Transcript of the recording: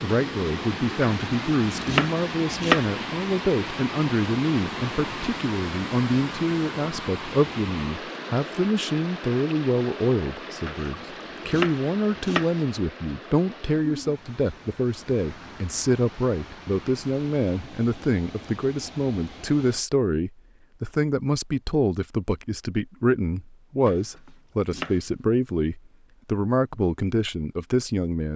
The right leg would be found to be bruised in a marvelous manner all about and under the knee, and particularly on the interior aspect of the knee. "Have the machine thoroughly well oiled," said Briggs. "Carry 1 or 2 lemons with you. Don't tear yourself to death the first day. And sit upright. About this young man, and the thing of the greatest moment to this story, the thing that must be told if the book is to be written, was, let us face it bravely, the remarkable condition of this young man